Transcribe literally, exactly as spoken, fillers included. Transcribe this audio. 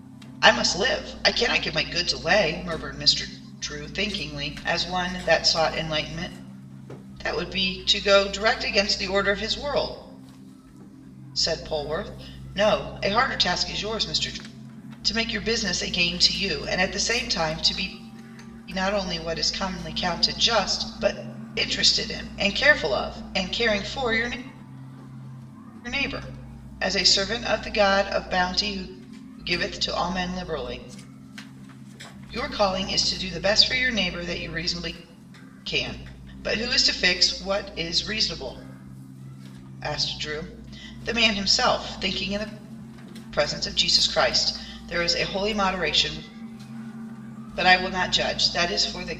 I must live. I cannot give my goods away, murmured Mister True thinkingly, as one that sought enlightenment. That would be to go direct against the order of his world, said Polwarth. No, a harder task is yours, Mister True. To make your business a gain to you, and at the same time to be not only what is commonly counted just, but interested in, and careful of, and caring for your, your neighbor, as a servant of the God of bounty who giveth to all men liberally. Your calling is to do the best for your neighbor that you reasonably can. But who is to fix what is reasonable? Asked Drew. The man himself, thinking in the presence of Jesus Christ. There is a holy moderation, but I will not judge. That is for the